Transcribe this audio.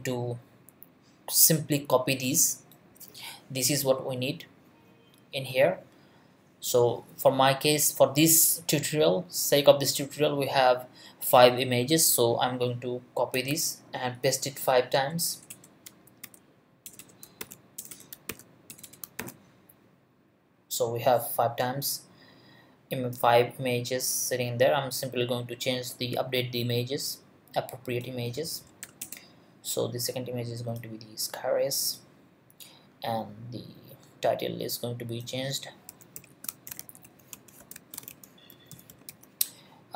to simply copy these. This is what we need in here. So for my case, for this tutorial, sake of this tutorial, we have 5 images, so I'm going to copy this and paste it 5 times. So we have 5 times 5 images sitting in there. I'm simply going to update the images, appropriate images. So the second image is going to be the sky race, and the title is going to be changed.